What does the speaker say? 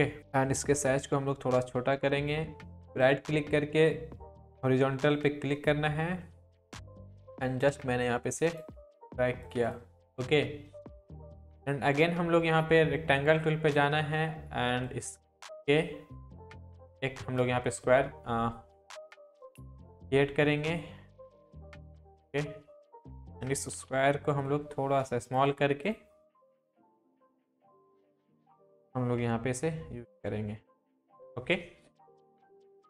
And इसके size को हम लोग थोड़ा छोटा करेंगे। राइट क्लिक करके हॉरिजॉन्टल पे क्लिक करना है एंड जस्ट मैंने यहाँ पे से ड्रैग किया। ओके एंड अगेन हम लोग यहाँ पे रेक्टेंगल टूल पे जाना है एंड इसके एक हम लोग यहाँ पे स्क्वायर क्रिएट करेंगे। ओके एंड इस स्क्वायर को हम लोग थोड़ा सा स्मॉल करके हम लोग यहाँ पे से यूज करेंगे। ओके